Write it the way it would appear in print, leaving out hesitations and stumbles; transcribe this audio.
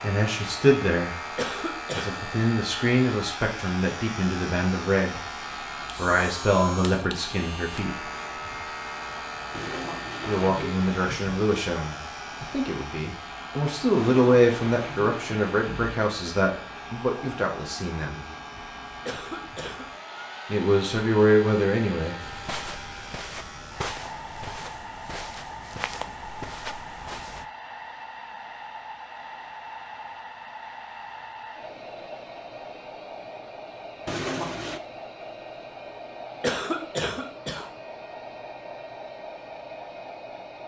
And as she stood there, as if within the screen of a spectrum that deepened to the band of red, her eyes fell on the leopard skin at her feet. We were walking in the direction of Lewisham, I think it would be, and we're still a little way from that eruption of red brick houses but you've doubtless seen them. It was February weather anyway.